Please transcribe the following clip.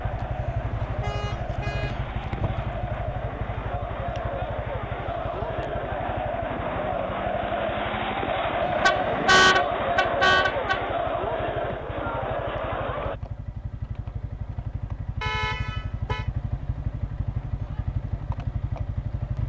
(no speech)